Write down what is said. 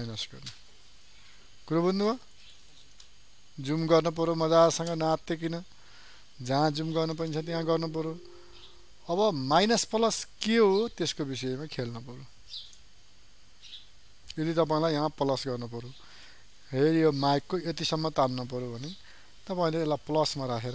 minus गर्नु कुरो बुझ्नुभयो जुम गर्न पर्यो मजासँग नात्तिकिन जहाँ जुम गर्न पर्छ त्यहाँ गर्नु पर्यो अब माइनस प्लस के हो त्यसको विषयमा खेल्न पर्यो यदि तपाईलाई यहाँ प्लस गर्नु पर्यो हेर यो माइकको यतिसम्म तान्नु पर्यो भने तपाईले यसलाई प्लसमा राखेर